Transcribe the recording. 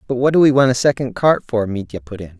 But what do we want a second cart for? Mitya put in.